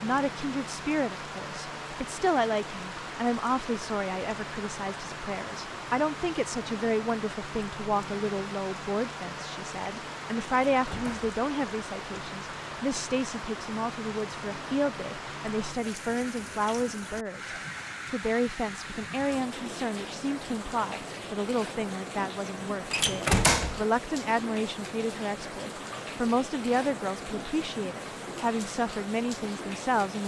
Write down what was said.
Not a kindred spirit, of course, but still I like him, and I'm awfully sorry I ever criticized his prayers. I don't think it's such a very wonderful thing to walk a little low board fence, she said, and the Friday afternoons they don't have recitations, Miss Stacy takes them all to the woods for a field day, and they study ferns and flowers and birds. The berry fence with an airy unconcern which seemed to imply that a little thing like that wasn't worth doing. Reluctant admiration greeted her exploit, for most of the other girls could appreciate it, having suffered many things themselves and